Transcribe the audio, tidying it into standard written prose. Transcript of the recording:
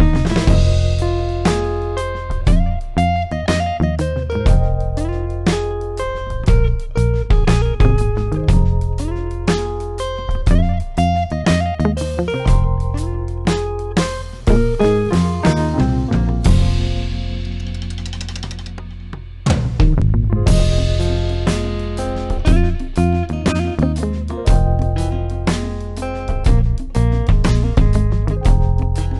(no speech)